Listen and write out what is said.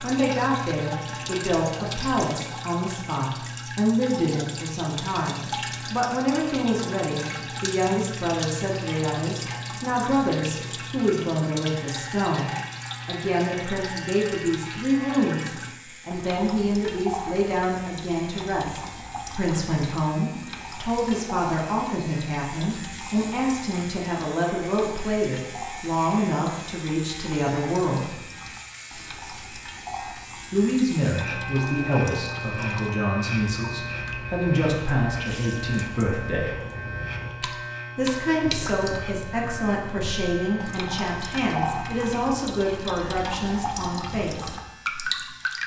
When they got there, they built a palace on the spot and lived in it for some time. But when everything was ready, the youngest brother said to the others, "Now, brothers, who is going to lift the stone?" Again the prince gave the beast 3 wounds, and then he and the beast lay down again to rest. Prince went home, told his father all that had happened, and asked him to have a leather rope plaited, long enough to reach to the other world. Louise Merrick was the eldest of Uncle John's nieces, having just passed her 18th birthday. This kind of soap is excellent for shaving and chapped hands. It is also good for eruptions on the face.